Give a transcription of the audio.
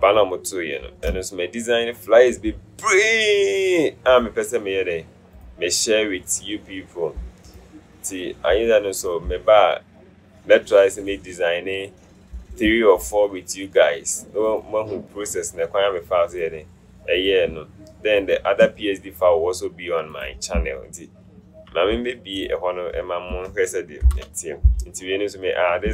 Panama to you know, and it's my design flies be brave. I'm a person me share with you people. See, I don't so me ba let's try to make designing 3 or 4 with you guys. No one who process na kwanya me fast here a year no. Then the other PSD file will also be on my channel. See, I mean maybe a one of my mom said it. It's you know me